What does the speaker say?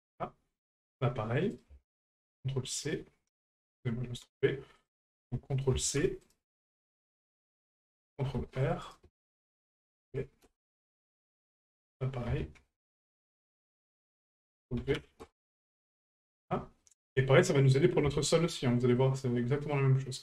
Ah, là pareil. CTRL-C. Excusez-moi, je me suis trompé. Donc CTRL-C. CTRL-R. Okay. Là pareil. CTRL-V. Ah. Et pareil, ça va nous aider pour notre sol aussi. Hein. Vous allez voir, c'est exactement la même chose.